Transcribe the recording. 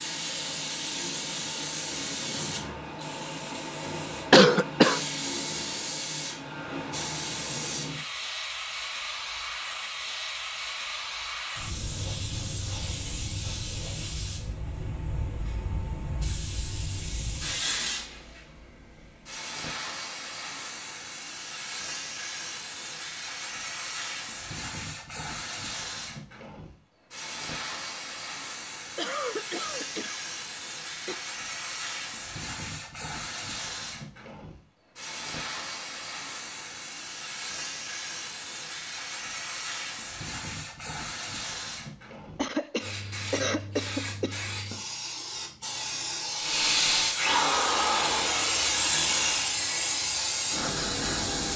(no speech)